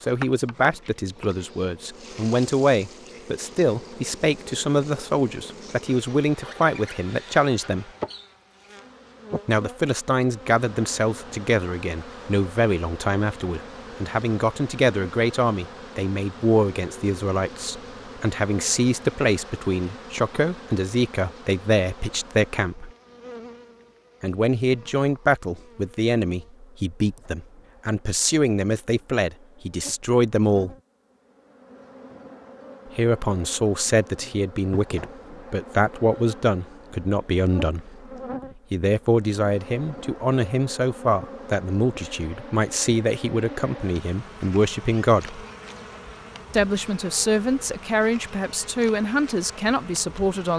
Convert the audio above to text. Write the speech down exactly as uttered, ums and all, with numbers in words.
So he was abashed at his brother's words, and went away. But still he spake to some of the soldiers, that he was willing to fight with him that challenged them. Now the Philistines gathered themselves together again, no very long time afterward, and having gotten together a great army, they made war against the Israelites. And having seized the place between Shochoh and Azekah, they there pitched their camp. And when he had joined battle with the enemy, he beat them, and pursuing them as they fled, he destroyed them all. Hereupon Saul said that he had been wicked, but that what was done could not be undone. He therefore desired him to honour him so far, that the multitude might see that he would accompany him in worshipping God. Establishment of servants, a carriage, perhaps two, and hunters cannot be supported on